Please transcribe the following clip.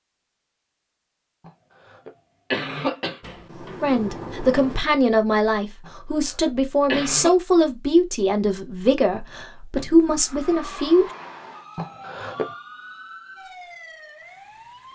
Friend, the companion of my life, who stood before me so full of beauty and of vigour, but who must within a few